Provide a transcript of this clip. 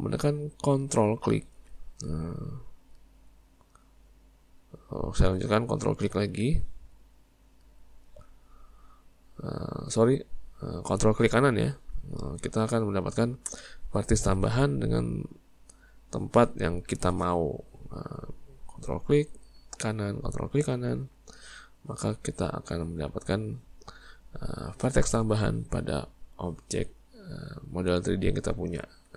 menekan Ctrl klik. Saya lanjutkan, Ctrl klik lagi. Ctrl klik kanan ya. Kita akan mendapatkan partition tambahan dengan tempat yang kita mau. Ctrl klik kanan, Ctrl klik kanan, maka kita akan mendapatkan vertex tambahan pada objek model 3D yang kita punya.